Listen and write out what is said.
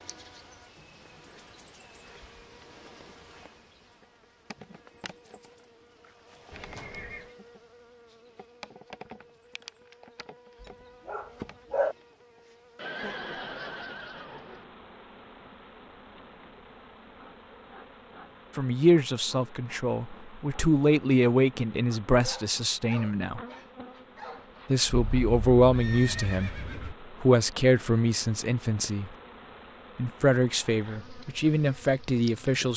From years of self-control, we're too lately awakened in his breast to sustain him now. This will be overwhelming news to him, who has cared for me since infancy, in Frederick's favor, which even affected the officials